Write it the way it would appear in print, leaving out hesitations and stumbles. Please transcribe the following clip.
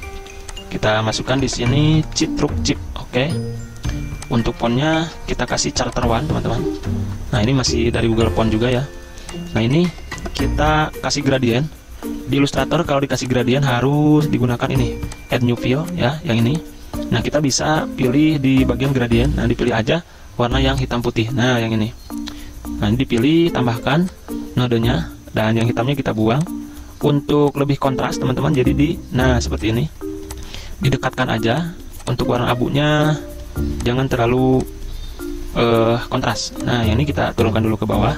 Kita masukkan di sini chip truk chip. Oke. Untuk fontnya kita kasih Charter One, teman-teman. Nah, ini masih dari Google Font juga ya. Nah, ini kita kasih gradient. Di Illustrator kalau dikasih gradient harus digunakan ini, Add New Fill ya, yang ini. Nah, kita bisa pilih di bagian gradient. Nah, dipilih aja warna yang hitam putih. Nah, yang ini. Nah, ini dipilih, tambahkan nodenya, dan yang hitamnya kita buang. Untuk lebih kontras, teman-teman, jadi nah seperti ini. Didekatkan aja. Untuk warna abunya jangan terlalu kontras. Nah, yang ini kita turunkan dulu ke bawah.